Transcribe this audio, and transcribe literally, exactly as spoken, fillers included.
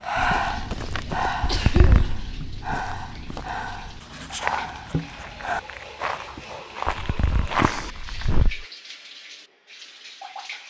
(no speech)